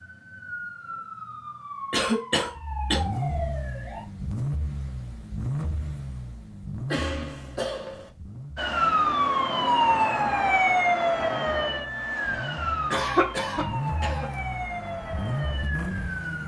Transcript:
(no speech)